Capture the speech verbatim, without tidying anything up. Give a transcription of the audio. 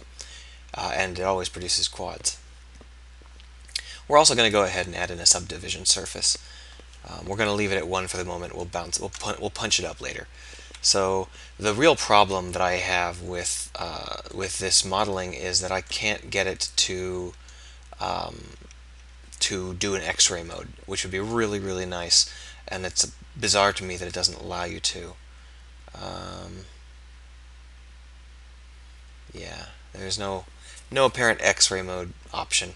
uh, and it always produces quads. We're also going to go ahead and add in a subdivision surface. Um, we're going to leave it at one for the moment. We'll bounce. We'll, pun we'll punch it up later. So the real problem that I have with uh, with this modeling is that I can't get it to um, to do an X-ray mode, which would be really really nice. And it's bizarre to me that it doesn't allow you to. Um, yeah, there's no no apparent X-ray mode option.